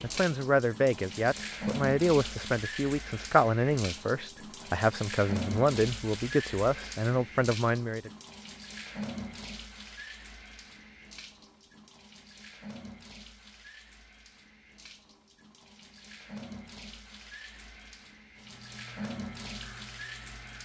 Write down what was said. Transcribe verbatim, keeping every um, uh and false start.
My plans are rather vague as yet, but my idea was to spend a few weeks in Scotland and England first. I have some cousins in London who will be good to us, and an old friend of mine married a...